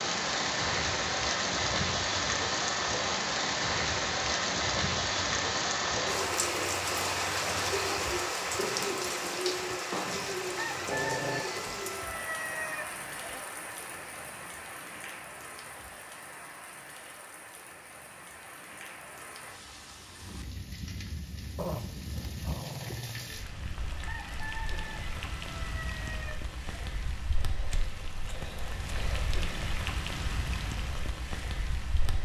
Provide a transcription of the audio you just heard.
(no speech)